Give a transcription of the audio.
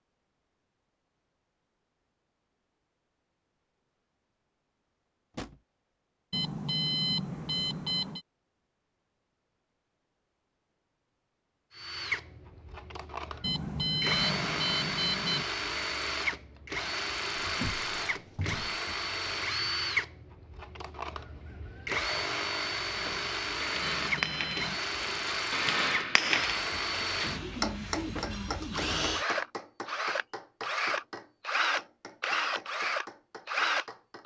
(no speech)